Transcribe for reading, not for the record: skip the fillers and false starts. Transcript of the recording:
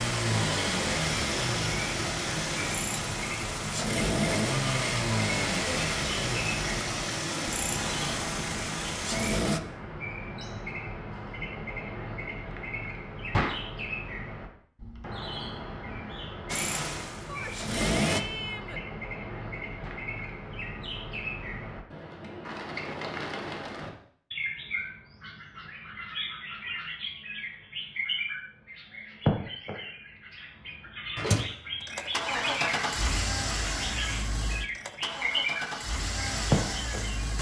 (no speech)